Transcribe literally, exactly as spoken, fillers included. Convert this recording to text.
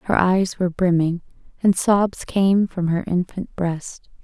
Her eyes were brimming, and sobs came from her infant breast.